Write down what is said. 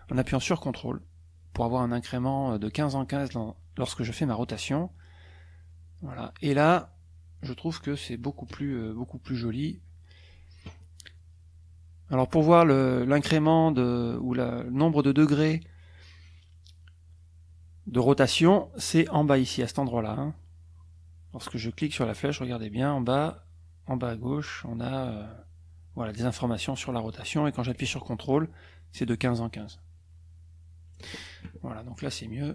en appuyant sur CTRL pour avoir un incrément de 15 en 15 lorsque je fais ma rotation. Voilà. Et là, je trouve que c'est beaucoup plus joli. Alors pour voir l'incrément ou le nombre de degrés de rotation, c'est en bas ici, à cet endroit-là. Hein. Lorsque je clique sur la flèche, regardez bien, en bas à gauche, on a voilà, des informations sur la rotation, et quand j'appuie sur CTRL, c'est de 15 en 15. Voilà, donc là c'est mieux.